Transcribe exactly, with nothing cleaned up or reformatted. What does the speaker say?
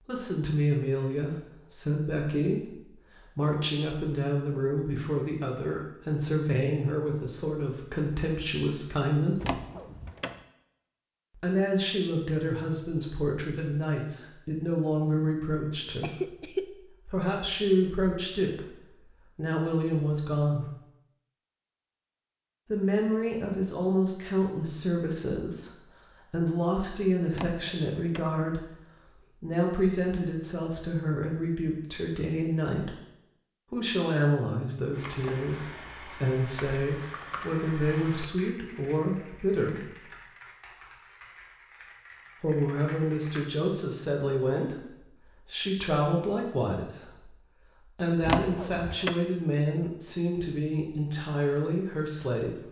"Listen to me, Amelia," said Becky, marching up and down the room before the other and surveying her with a sort of contemptuous kindness. And as she looked at her husband's portrait at nights, it no longer reproached her. Perhaps she reproached it. Now William was gone. The memory of his almost countless services and lofty and affectionate regard now presented itself to her and rebuked her day and night. Who shall analyze those tears and say whether they were sweet or bitter? For wherever Mister Joseph Sedley went, she traveled likewise, and that infatuated man seemed to be entirely her slave.